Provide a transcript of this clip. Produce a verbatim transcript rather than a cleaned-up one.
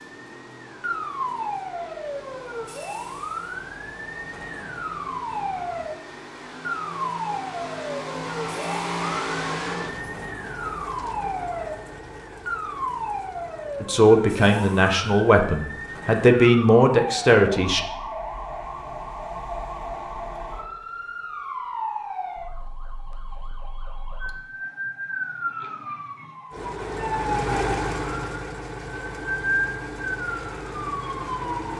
The sword became the national weapon. Had there been more dexterity,